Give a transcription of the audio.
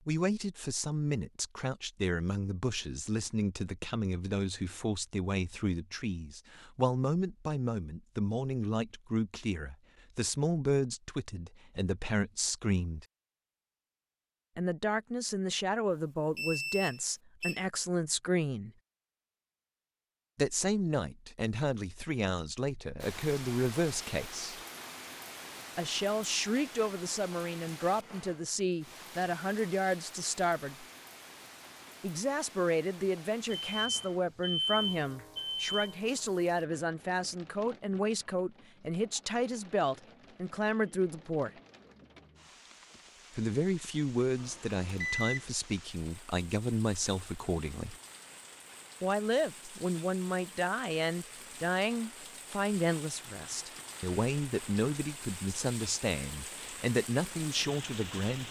We waited for some minutes, crouched there among the bushes, listening to the coming of those who forced their way through the trees, while moment by moment the morning light grew clearer. The small birds twittered and the parrots screamed. And the darkness in the shadow of the boat was dense, an excellent screen. That same night, and hardly 3 hours later, occurred the reverse case. A shell shrieked over the submarine and dropped into the sea, not 100 yards to starboard. Exasperated, the adventurer cast the weapon from him, shrugged hastily out of his unfastened coat and waistcoat, and hitched tight his belt, and clambered through the port. For the very few words that I had time for speaking, I governed myself accordingly. Why live when one might die, and, dying, find endless rest? In a way that nobody could misunderstand, and that nothing short of a grand